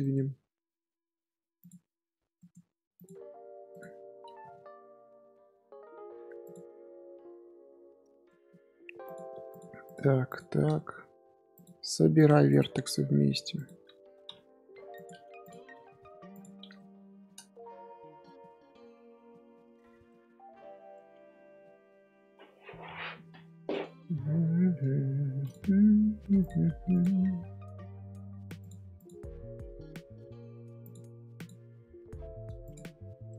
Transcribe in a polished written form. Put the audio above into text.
Извини. Так, так. Собирай вертексы вместе.